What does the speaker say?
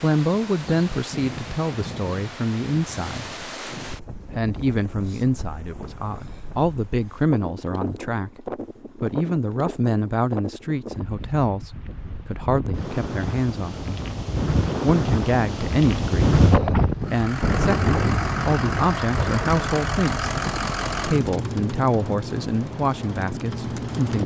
Flambeau would then proceed to tell the story from the inside. And even from the inside it was odd. All the big criminals are on the track, but even the rough men about in the streets and hotels could hardly have kept their hands off them. One can gag to any degree. And, second, all these objects are household things. Tables and towel horses and washing baskets and things